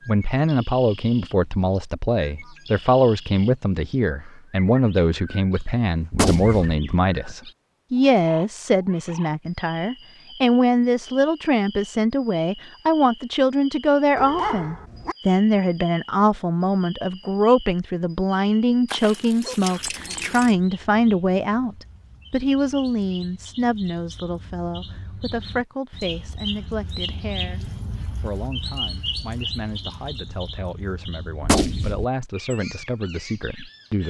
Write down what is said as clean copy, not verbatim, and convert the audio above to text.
When Pan and Apollo came before Tmolus to play, their followers came with them to hear, and one of those who came with Pan was a mortal named Midas. "Yes," said Mrs. McIntyre, "and when this little tramp is sent away, I want the children to go there often." Then there had been an awful moment of groping through the blinding, choking smoke, trying to find a way out. But he was a lean, snub-nosed little fellow, with a freckled face and neglected hair. For a long time, Midas managed to hide the telltale ears from everyone, but at last the servant discovered the secret. "Do